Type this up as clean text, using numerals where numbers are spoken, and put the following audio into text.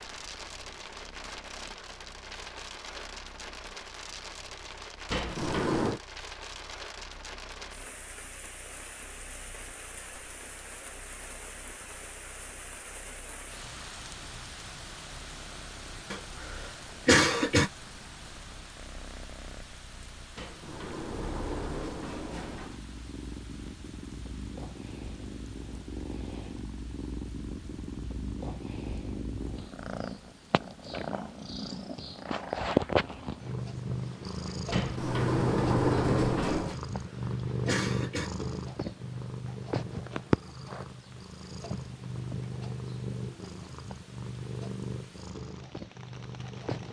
(no speech)